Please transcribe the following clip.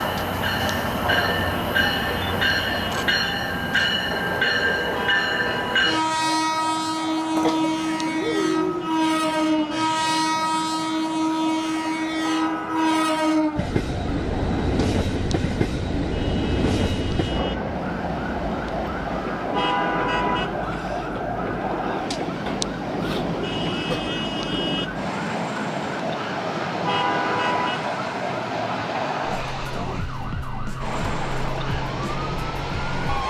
(no speech)